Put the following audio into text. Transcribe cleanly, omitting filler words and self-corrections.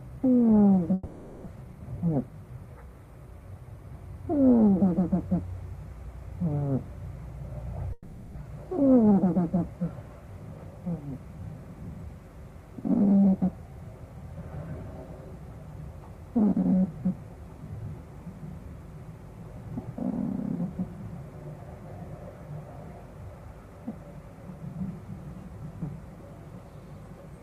(no speech)